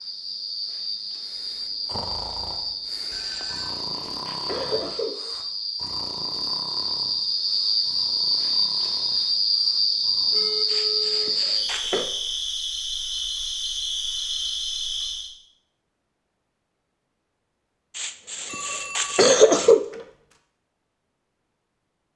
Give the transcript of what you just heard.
(no speech)